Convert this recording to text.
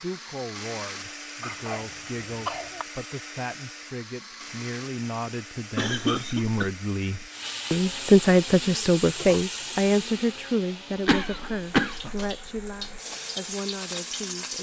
Zuko roared. The girls giggled, but the satin frigate merely nodded to them good-humoredly. Since I had such a sober face, I answered her truly that it was of her, whereat she laughed as one nodded, pleased.